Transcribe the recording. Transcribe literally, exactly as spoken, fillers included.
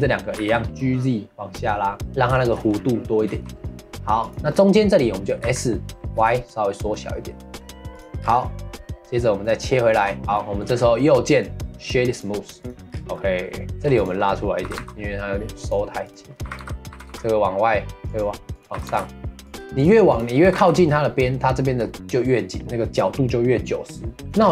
这两个一样 G Z 往下拉，让它那个弧度多一点。好，那中间这里我们就 S Y 稍微缩小一点。好，接着我们再切回来。好，我们这时候右键 Shade Smooth。OK， 这里我们拉出来一点，因为它有点收太紧。这个往外，这个往往上。你越往你越靠近它的边，它这边的就越紧，那个角度就越九十。那